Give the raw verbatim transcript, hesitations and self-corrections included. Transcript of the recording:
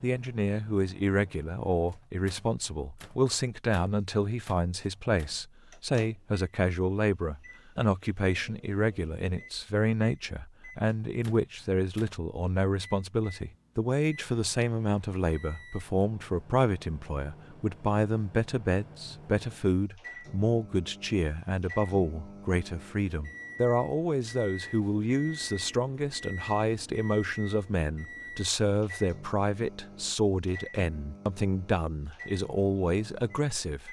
The engineer who is irregular or irresponsible will sink down until he finds his place, say as a casual labourer, an occupation irregular in its very nature, and in which there is little or no responsibility. The wage for the same amount of labour performed for a private employer would buy them better beds, better food, more good cheer, and above all, greater freedom. There are always those who will use the strongest and highest emotions of men to serve their private, sordid end. Something done is always aggressive.